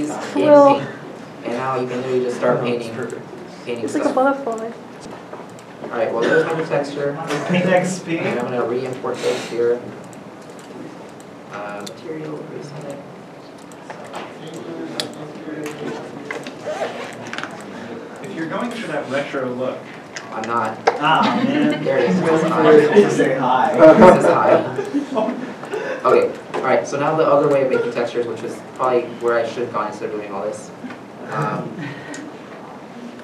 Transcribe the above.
Well, and now you can literally just start painting. It's like a butterfly. Alright, well there's my texture. Paint XP. And I'm going to re-import this here. Material reset. If you're going for that retro look. I'm not. Ah, man. There it is. Just say hi. This is hi. Okay, alright, so now the other way of making textures, which is probably where I should have gone instead of doing all this.